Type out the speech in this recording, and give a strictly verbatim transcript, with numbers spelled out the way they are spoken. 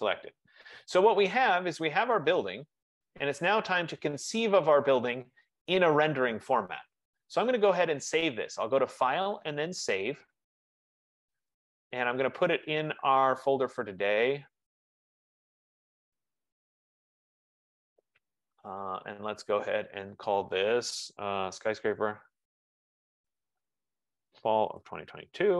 selected. So what we have is we have our building, and it's now time to conceive of our building in a rendering format. So I'm going to go ahead and save this. I'll go to File and then Save. And I'm going to put it in our folder for today. Uh, and let's go ahead and call this uh, Skyscraper Fall of twenty twenty-two.